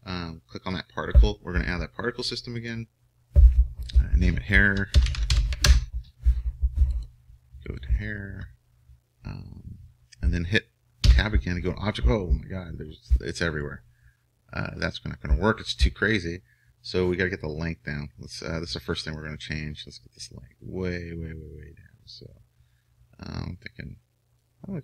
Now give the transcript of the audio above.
click on that particle. We're going to add that particle system again. Name it hair. Go to hair. And then hit tab again to go to object. Oh my god, it's everywhere. That's not going to work. It's too crazy. So we got to get the length down. This is the first thing we're going to change. Let's get this length way down. So I'm thinking,